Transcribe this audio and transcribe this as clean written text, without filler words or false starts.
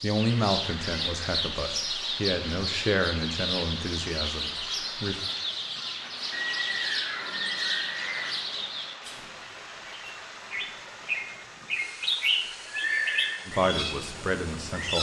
The only malcontent was Hecaba. He had no share in the general enthusiasm. Provided was spread in the central